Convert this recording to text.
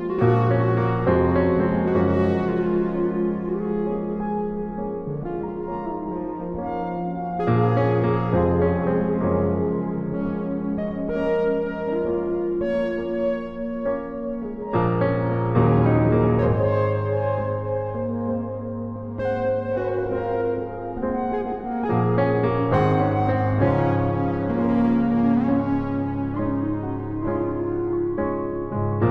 (no speech)